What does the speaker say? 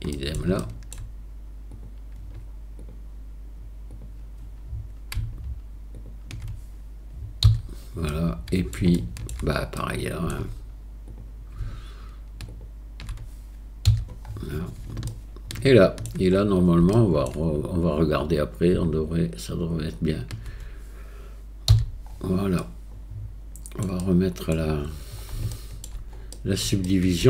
Y démelo. Voilà. Et puis, bah pareil alors. Hein. Voilà. Et là, normalement, on va regarder après. Ça devrait être bien. Voilà. On va remettre la subdivision.